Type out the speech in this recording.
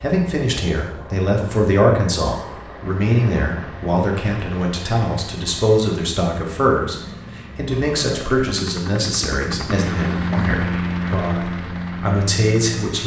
Having finished here, they left for the Arkansas, remaining there while their captain went to Taos to dispose of their stock of furs, and to make such purchases of necessaries as the men required. On the Tate, which